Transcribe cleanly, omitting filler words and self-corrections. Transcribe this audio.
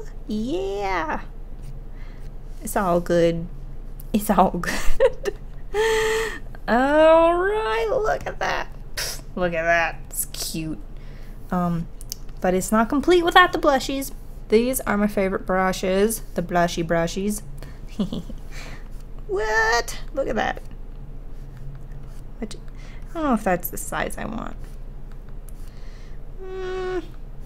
Yeah. It's all good. It's all good. Alright, look at that. Look at that. It's cute. But it's not complete without the blushies. These are my favorite brushes. The blushy brushies. What? Look at that. I don't know if that's the size I want.